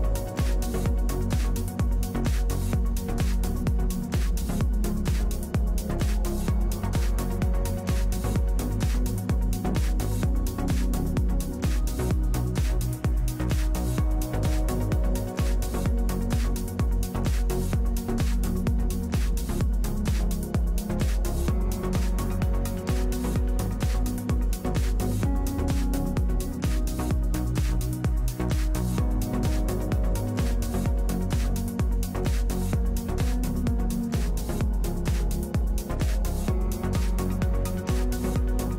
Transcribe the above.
(no speech)